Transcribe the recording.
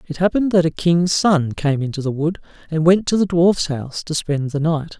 It happened that a king's son came into the wood and went to the dwarf's house to spend the night.